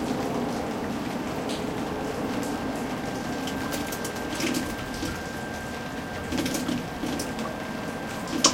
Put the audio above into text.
(no speech)